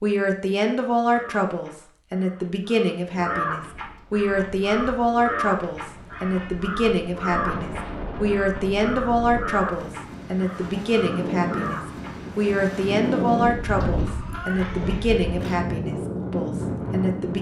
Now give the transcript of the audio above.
We are at the end of all our troubles and at the beginning of happiness. We are at the end of all our troubles and at the beginning of happiness. We are at the end of all our troubles and at the beginning of happiness. We are at the end of all our troubles and at the beginning of happiness. Both and at the